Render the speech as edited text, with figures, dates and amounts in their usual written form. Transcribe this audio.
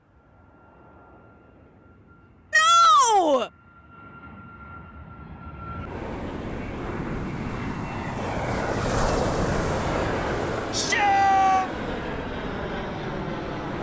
No! Shit!